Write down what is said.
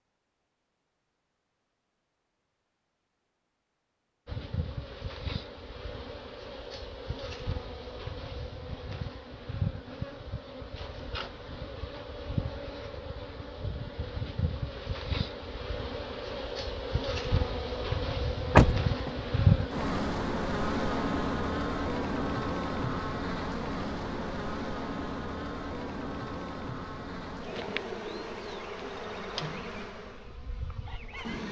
(no speech)